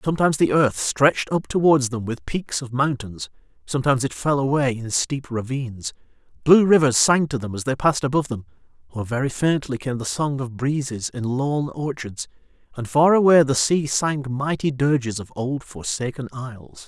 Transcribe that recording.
Sometimes the earth stretched up towards them with peaks of mountains. Sometimes it fell away in steep ravines. Blue rivers sang to them as they passed above them, or very faintly came the song of breezes in lone orchards, and far away the sea sang mighty dirges of old forsaken isles.